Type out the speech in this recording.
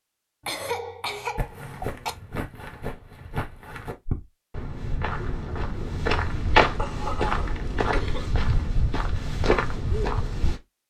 (no speech)